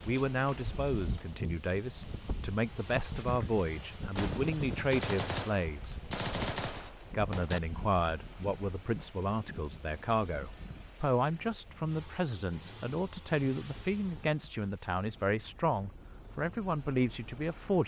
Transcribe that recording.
"We were now disposed," continued Davis, "to make the best of our voyage, and would willingly trade here for slaves." The governor then inquired what were the principal articles of their cargo. "Poe, I am just from the President's, and ought to tell you that the feeling against you in the town is very strong, for every one believes you to be a forger.